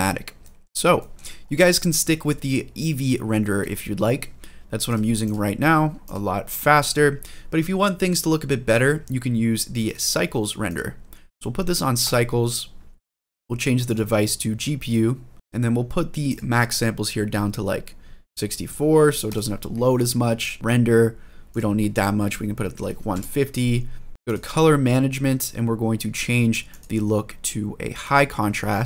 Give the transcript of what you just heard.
Automatic. So you guys can stick with the Eevee renderer if you'd like. That's what I'm using right now, a lot faster. But if you want things to look a bit better, you can use the Cycles renderer. So we'll put this on Cycles. We'll change the device to GPU, and then we'll put the max samples here down to like 64, so it doesn't have to load as much. Render, we don't need that much. We can put it to like 150. Go to color management, and we're going to change the look to a high contrast.